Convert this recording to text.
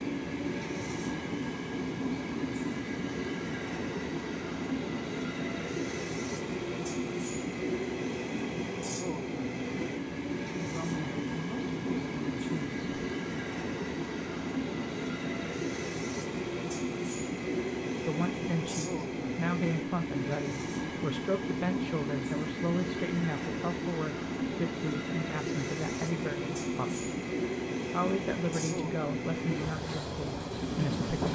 The 1-inch now being plump and ready, or stroke the bent shoulders that were slowly straightening up with helpful work, good food, and the absence of that heavy burden, poverty. Always at liberty to go if lessons were not forthcoming, and as quick as